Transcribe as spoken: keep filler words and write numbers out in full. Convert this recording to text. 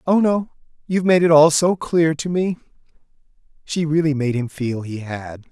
Oh no, you've made it all so clear to me. She really made him feel he had.